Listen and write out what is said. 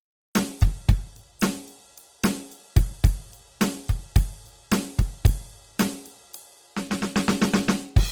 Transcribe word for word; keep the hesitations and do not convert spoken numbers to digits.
(no speech)